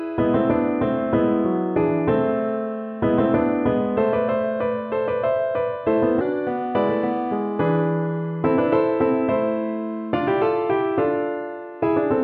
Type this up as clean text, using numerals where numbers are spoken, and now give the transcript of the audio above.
(no speech)